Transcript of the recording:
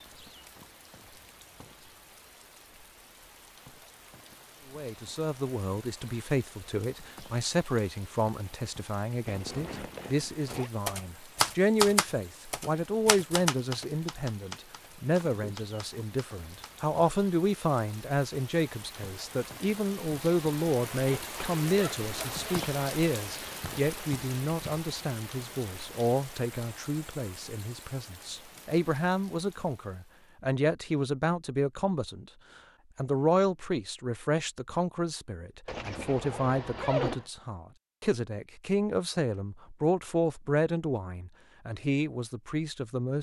The way to serve the world is to be faithful to it by separating from and testifying against it. This is divine. Genuine faith, while it always renders us independent, never renders us indifferent. How often do we find, as in Jacob's case, that even although the Lord may come near to us and speak in our ears, yet we do not understand his voice or take our true place in his presence. Abraham was a conqueror, and yet he was about to be a combatant, and the royal priest refreshed the conqueror's spirit and fortified the combatant's heart. Melchizedek, king of Salem, brought forth bread and wine, and he was the priest of the Most